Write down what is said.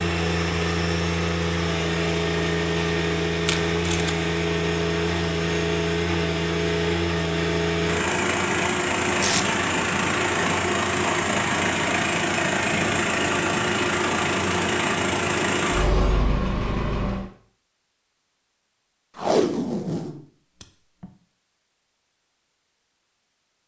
(no speech)